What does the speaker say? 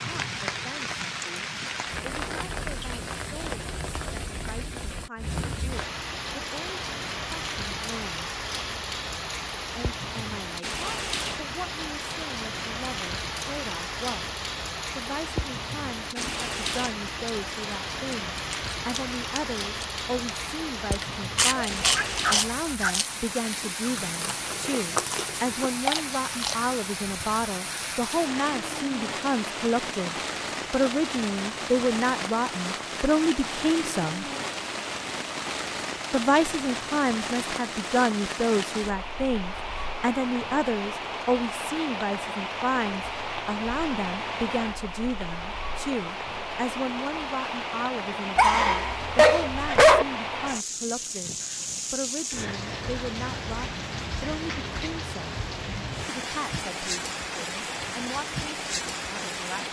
Devisively times must have begun with those who lack things, and from the others, always seen vices and crimes, around them began to do them, too. As when one rotten olive is in a bottle, the whole mass soon becomes corrupted. But originally, they were not rotten, but only became so. The vices and crimes must have begun with those who lack things, and then the others, always seen vices and crimes, around them began to do them, too. As when one rotten olive is in a bottle, the whole mass soon becomes corrupted. But originally, they were not rotten, but only became so. To the cat, said Bruce, and watched me.